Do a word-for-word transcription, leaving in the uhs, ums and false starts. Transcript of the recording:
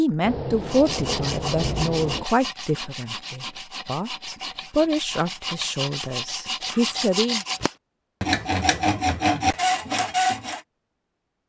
He meant to fortify that knoll quite differently, but Boris shrugged his shoulders. History